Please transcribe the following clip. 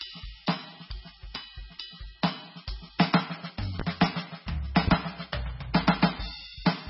(no speech)